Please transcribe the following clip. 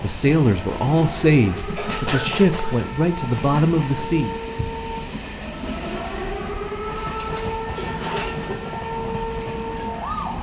The sailors were all saved, but the ship went right to the bottom of the sea.